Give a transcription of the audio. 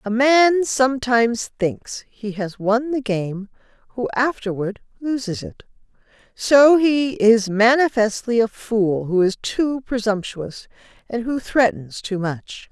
A man sometimes thinks he has won the game who afterward loses it. So he is manifestly a fool who is too presumptuous and who threatens too much.